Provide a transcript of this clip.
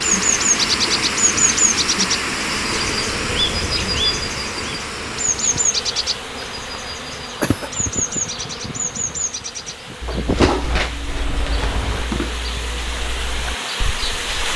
(no speech)